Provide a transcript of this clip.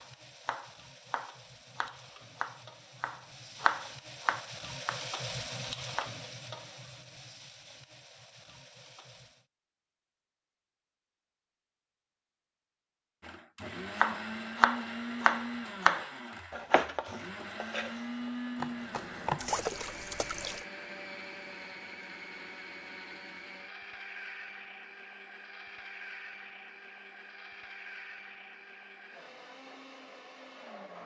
(no speech)